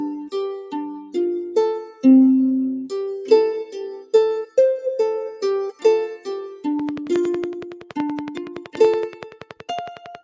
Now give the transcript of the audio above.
(no speech)